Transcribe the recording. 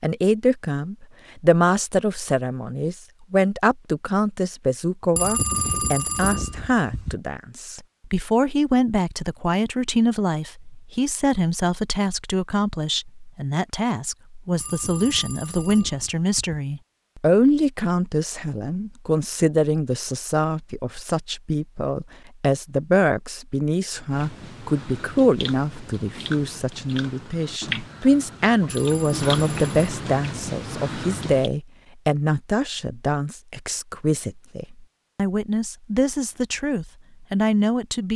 An aide-de-camp, the master of ceremonies, went up to Countess Bezúkhova and asked her to dance. Before he went back to the quiet routine of life, he set himself a task to accomplish, and that task was the solution of the Winchester mystery. Only Countess Helen, considering the society of such people as the Bergs beneath her, could be cruel enough to refuse such an invitation. Prince Andrew was one of the best dancers of his day, and Natasha danced exquisitely. My witness, this is the truth, and I know it to be